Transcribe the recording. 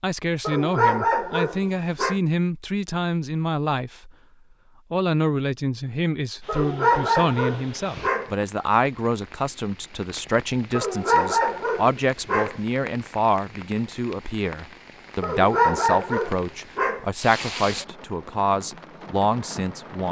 I scarcely know him. I think I have seen him 3 times in my life. All I know relating to him is through Busoni himself. But as the eye grows accustomed to the stretching distances, objects both near and far begin to appear. The doubt and self-reproach are sacrificed to a cause long since won.